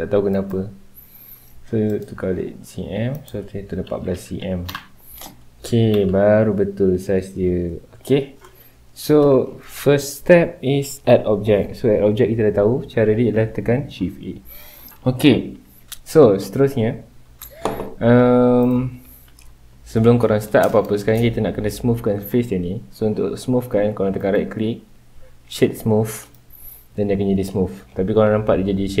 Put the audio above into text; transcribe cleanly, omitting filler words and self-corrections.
Tak tahu kenapa. So tukar balik cm. So ternyata 14 cm. Okay, baru betul saiz dia. Okay, so first step is add object. So add object kita dah tahu. Cara dia adalah tekan shift A. Okay, so seterusnya sebelum korang start apa-apa, sekarang kita nak kena smoothkan face dia ni. So untuk smoothkan, korang tekan right click, shade smooth, dan dia akan jadi smooth. Tapi korang nampak dia jadi shade